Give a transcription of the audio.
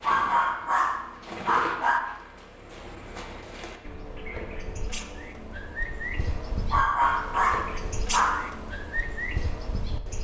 (no speech)